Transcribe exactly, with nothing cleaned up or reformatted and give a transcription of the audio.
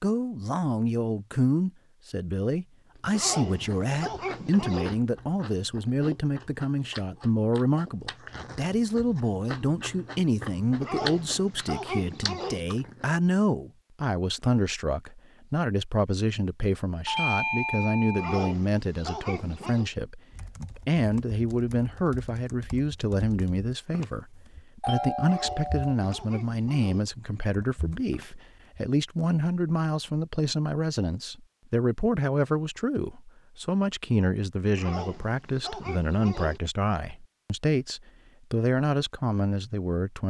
"Go 'long, you old coon," said Billy. "I see what you're at," intimating that all this was merely to make the coming shot the more remarkable. "Daddy's little boy don't shoot anything but the old soapstick here today, I know." I was thunderstruck, not at his proposition to pay for my shot, because I knew that Billy meant it as a token of friendship, and that he would have been hurt if I had refused to let him do me this favor, but at the unexpected announcement of my name as a competitor for beef, at least one hundred miles from the place of my residence. Their report, however, was true. So much keener is the vision of a practiced than an unpracticed eye. States, though they are not as common as they were twenty